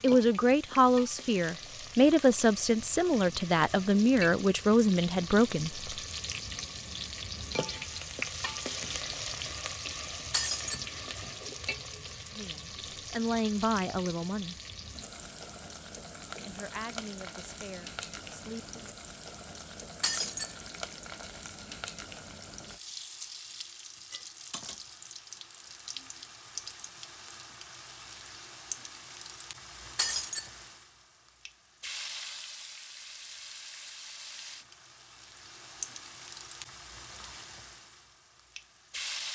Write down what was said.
It was a great hollow sphere, made of a substance similar to that of the mirror which Rosamond had broken. And laying by a little money. In her agony of despair, sleep